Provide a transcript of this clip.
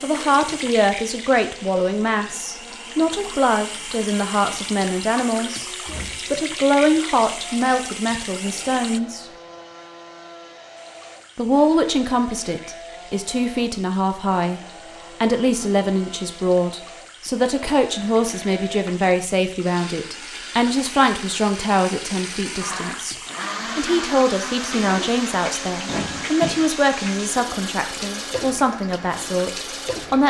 For the heart of the earth is a great wallowing mass, not of blood, as in the hearts of men and animals, but of glowing hot, melted metals and stones. The wall which encompassed it is 2.5 feet high, and at least 11 inches broad, so that a coach and horses may be driven very safely round it, and it is flanked with strong towers at 10 feet distance. And he told us he'd seen our James out there, and that he was working as a subcontractor, or something of that sort, on that